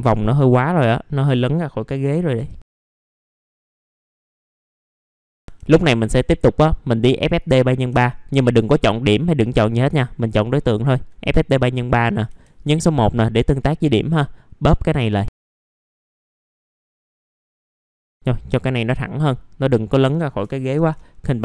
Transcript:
vòng nó hơi quá rồi á, nó hơi lấn ra khỏi cái ghế rồi đấy. Lúc này mình sẽ tiếp tục á, mình đi FFD 3x3, nhưng mà đừng có chọn điểm hay đừng chọn gì hết nha, mình chọn đối tượng thôi. FFD 3x3 nè, nhấn số 1 nè để tương tác với điểm ha, bóp cái này lại. Rồi, cho cái này nó thẳng hơn, nó đừng có lấn ra khỏi cái ghế quá.